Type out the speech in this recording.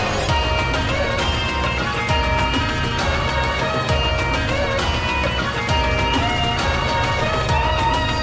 (no speech)